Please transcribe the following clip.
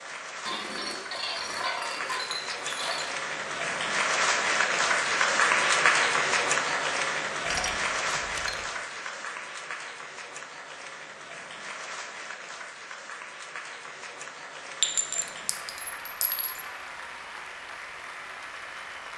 (no speech)